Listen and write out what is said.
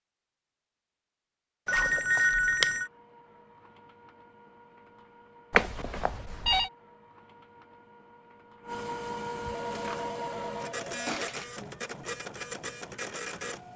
(no speech)